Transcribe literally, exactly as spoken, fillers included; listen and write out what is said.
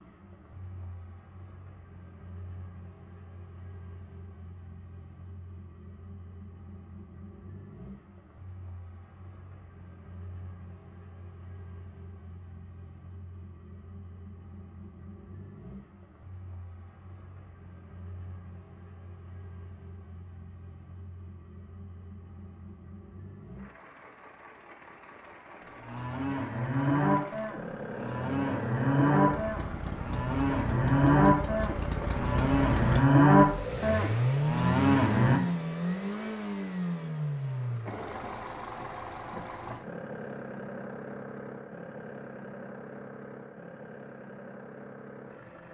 (no speech)